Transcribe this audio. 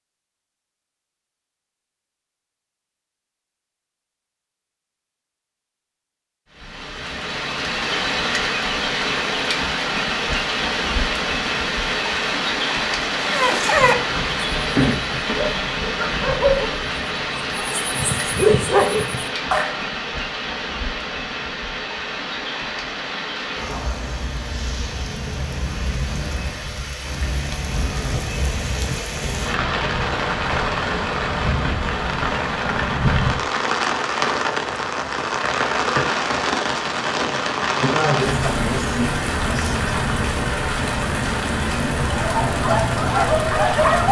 (no speech)